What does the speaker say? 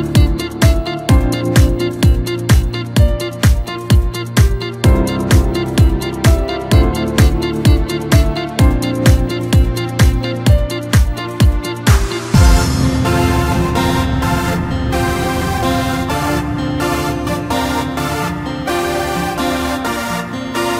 (no speech)